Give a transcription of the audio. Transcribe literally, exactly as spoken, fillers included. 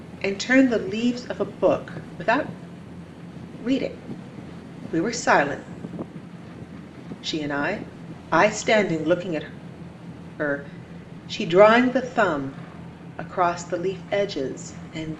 and turn the leaves of a book without reading. We were silent, she and I, I standing looking at her, she drawing the thumb across the leaf edges and